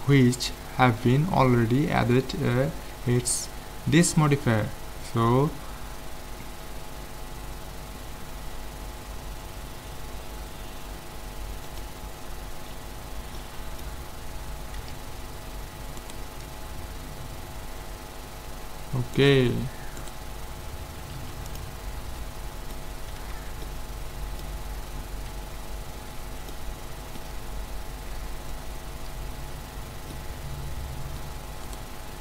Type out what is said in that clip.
which have been already added it's this modifier. So okay,